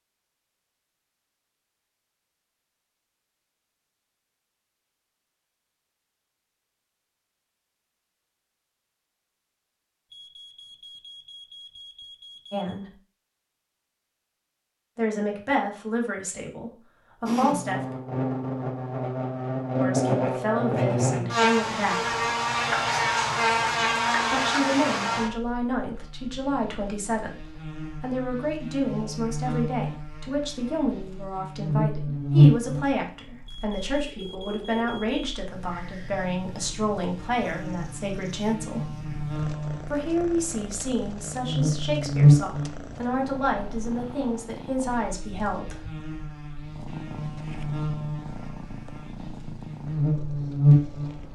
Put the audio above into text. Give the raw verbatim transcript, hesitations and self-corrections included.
And there's a Macbeth livery stable, a Falstaff horse can fellow this and that. But she remained from July ninth to July twenty-seventh, and there were great doings most every day, to which the yeomen were oft invited. He was a play actor, and the church people would have been outraged at the thought of burying a strolling player in that sacred chancel. For here we see scenes such as Shakespeare saw, and our delight is in the things that his eyes beheld.